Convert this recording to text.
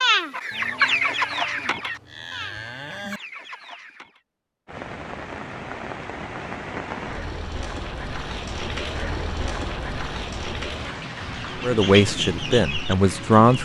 Where the waist should have been, and was drawn